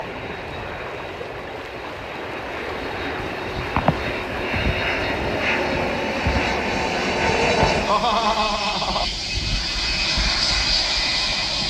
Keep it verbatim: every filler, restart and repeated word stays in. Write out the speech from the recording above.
(no speech)